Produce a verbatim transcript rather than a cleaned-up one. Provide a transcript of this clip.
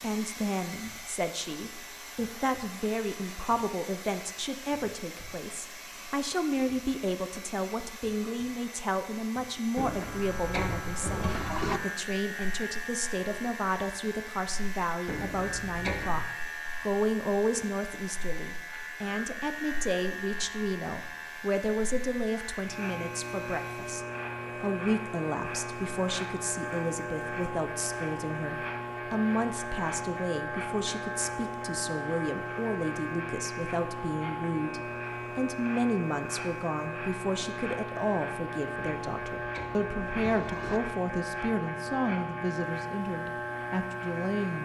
"And then," said she, "if that very improbable event should ever take place, I shall merely be able to tell what Bingley may tell in a much more agreeable manner himself." The train entered the state of Nevada through the Carson Valley about nine o'clock, going always northeasterly, and at midday reached Reno, where there was a delay of twenty minutes for breakfast. A week elapsed before she could see Elizabeth without scolding her. A month passed away before she could speak to Sir William or Lady Lucas without being rude, and many months were gone before she could at all forgive their daughter. They prepared to pour forth a spirited song when the visitors entered, after delaying